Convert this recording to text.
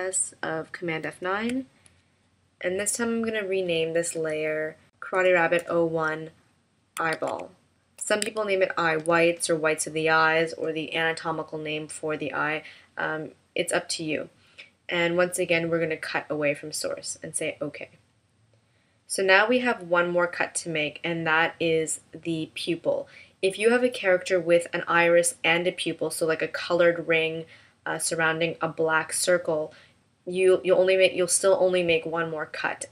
of Command F9, and this time I'm going to rename this layer Karate Rabbit 01 Eyeball. Some people name it eye whites or whites of the eyes or the anatomical name for the eye. It's up to you. And once again, we're going to cut away from source and say OK. So now we have one more cut to make, and that is the pupil. If you have a character with an iris and a pupil, so like a colored ring surrounding a black circle, you'll still only make one more cut,